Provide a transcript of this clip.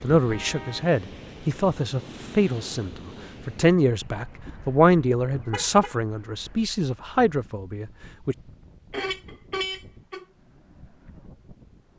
The notary shook his head. He thought this a fatal symptom, for 10 years back, the wine dealer had been suffering under a species of hydrophobia, which